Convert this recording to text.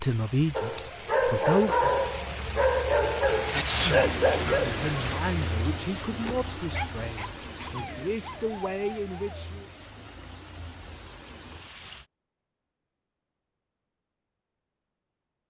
Timovi, propelled an anger which he could not restrain. Is this the way in which you...